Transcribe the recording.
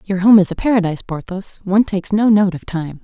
Your home is a paradise, Porthos. One takes no note of time.